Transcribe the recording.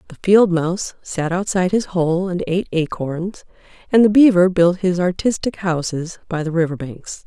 The field mouse sat outside his hole and ate acorns, and the beaver built his artistic houses by the riverbanks.